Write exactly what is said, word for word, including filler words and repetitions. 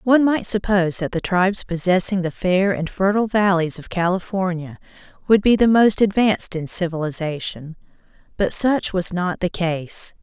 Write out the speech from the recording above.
One might suppose that the tribes possessing the fair and fertile valleys of California would be the most advanced in civilization, but such was not the case.